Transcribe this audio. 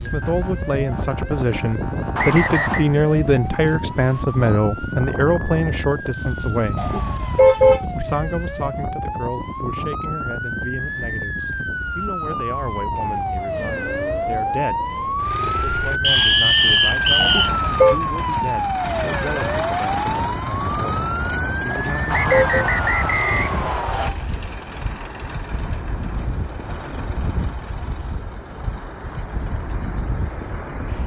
Smithold would lay in such a position that he could see nearly the entire expanse of meadow and the aeroplane a short distance away. Usanga was talking to the girl, who was shaking her head in vehement negatives. "You know where they are, white woman," he replied. "They are dead. And if this white man does not get his eyes remedied, you will be dead. As well as take a basket of your town clothing." He did not return to me.